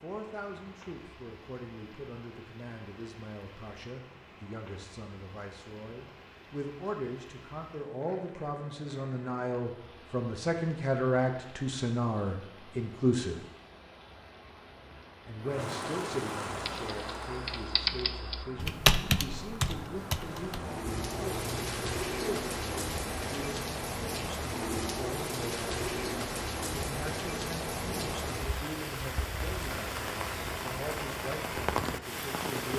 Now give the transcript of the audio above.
4,000 troops were accordingly put under the command of Ismail Pasha, the youngest son of the viceroy, with orders to conquer all the provinces on the Nile from the Second Cataract to Sennar inclusive. And when, still sitting on his chair, came to his escape from prison, he seemed to drift beneath